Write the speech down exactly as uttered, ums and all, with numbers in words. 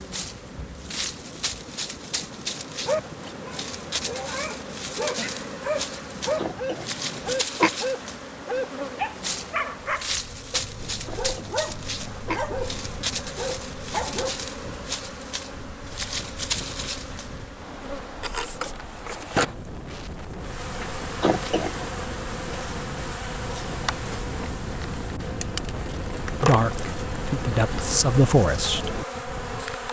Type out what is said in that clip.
Dark to the depths of the forest.